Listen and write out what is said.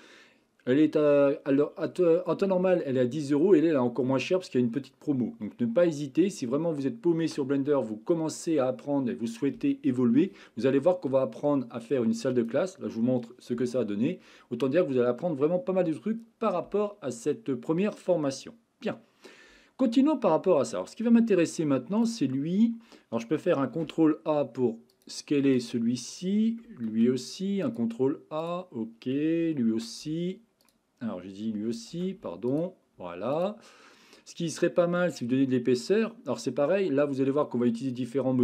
Elle est en temps normal, elle est à 10 € et là, elle est encore moins chère parce qu'il y a une petite promo. Donc ne pas hésiter, si vraiment vous êtes paumé sur Blender, vous commencez à apprendre et vous souhaitez évoluer, vous allez voir qu'on va apprendre à faire une salle de classe. Là, je vous montre ce que ça a donné. Autant dire que vous allez apprendre vraiment pas mal de trucs par rapport à cette première formation. Bien. Continuons par rapport à ça. Alors, ce qui va m'intéresser maintenant, c'est lui. Alors, je peux faire un CTRL A pour scaler celui-ci, lui aussi, un CTRL A, ok, lui aussi. Alors, j'ai dit lui aussi, pardon, voilà. Ce qui serait pas mal, c'est de donner de l'épaisseur. Alors, c'est pareil, là, vous allez voir qu'on va utiliser différents